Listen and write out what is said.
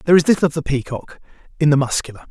There is little of the peacock in the muscular.